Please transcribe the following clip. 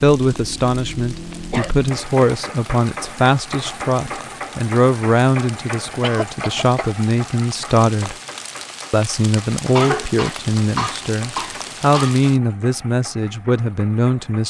Filled with astonishment, he put his horse upon its fastest trot and drove round into the square to the shop of Nathan Stoddard. Blessing of an old Puritan minister. How the meaning of this message would have been known to Mr.